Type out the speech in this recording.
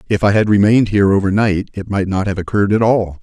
If I had remained here overnight, it might not have occurred at all.